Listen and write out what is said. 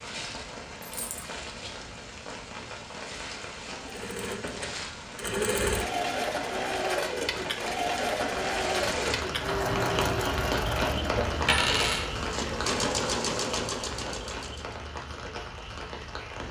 (no speech)